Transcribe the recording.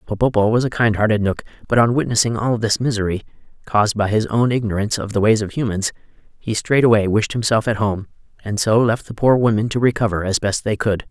Popopo was a kind-hearted Knook, but on witnessing all of this misery, caused by his own ignorance of the ways of humans, he straightway wished himself at home, and so left the poor women to recover as best they could.